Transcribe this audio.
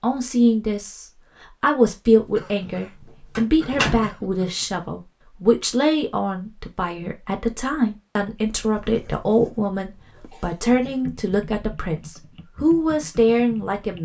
On seeing this, I was filled with anger, and beat her back with a shovel, which lay on the fire at the time. Sun interrupted the old woman by turning to look at the prince, who was staring like a